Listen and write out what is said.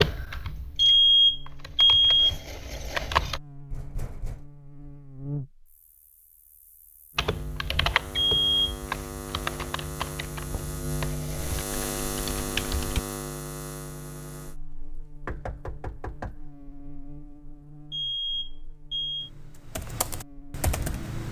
(no speech)